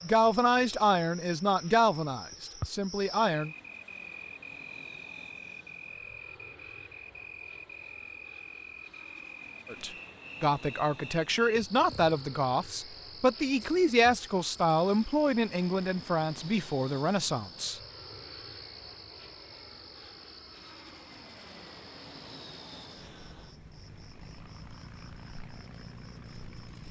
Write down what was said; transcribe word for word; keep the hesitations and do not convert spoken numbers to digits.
Galvanized iron is not galvanized, simply iron. Gothic architecture is not that of the Goths, but the ecclesiastical style employed in England and France before the Renaissance.